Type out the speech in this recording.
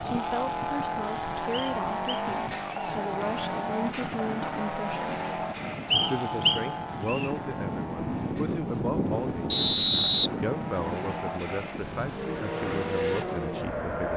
She felt herself carried off her feet by the rush of incoherent impressions. His physical strength, well known to everyone, put him above all danger. Young Bella looked at Modeste precisely as she would have looked at a cheap cathedral